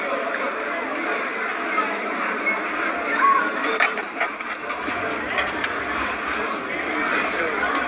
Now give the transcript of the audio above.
(no speech)